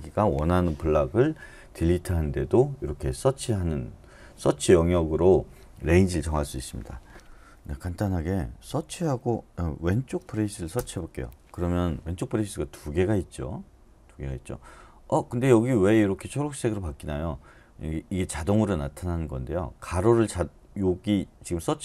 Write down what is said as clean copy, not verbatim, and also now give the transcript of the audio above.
자기가 원하는 블락을 딜리트 하는데도 이렇게 서치 영역으로 레인지를 정할 수 있습니다. 간단하게 서치하고 왼쪽 브레이스를 서치해 볼게요. 그러면 왼쪽 브레이스가 두 개가 있죠. 근데 여기 왜 이렇게 초록색으로 바뀌나요? 이게 자동으로 나타나는 건데요. 가로를 여기 지금 서치